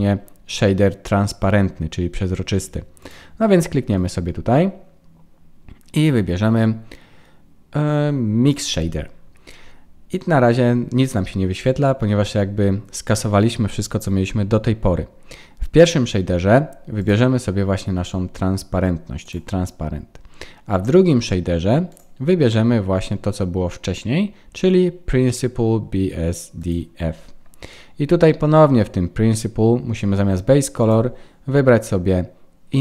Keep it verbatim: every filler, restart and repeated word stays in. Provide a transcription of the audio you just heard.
shader transparentny, czyli przezroczysty. No więc klikniemy sobie tutaj i wybierzemy e, Mix Shader. I na razie nic nam się nie wyświetla, ponieważ jakby skasowaliśmy wszystko, co mieliśmy do tej pory. W pierwszym shaderze wybierzemy sobie właśnie naszą transparentność, czyli transparent. A w drugim shaderze wybierzemy właśnie to, co było wcześniej, czyli Principled B S D F. I tutaj ponownie w tym Principle musimy zamiast Base Color wybrać sobie